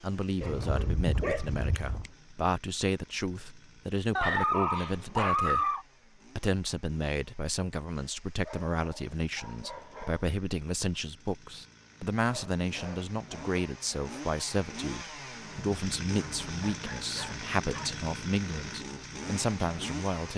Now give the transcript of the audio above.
unbelievers are to be met with in America. But to say the truth, there is no public organ of infidelity. Attempts have been made by some governments to protect the morality of nations by prohibiting licentious books. But the mass of the nation does not degrade itself by servitude. It often submits from weakness, from habit, or from ignorance, and sometimes from loyalty.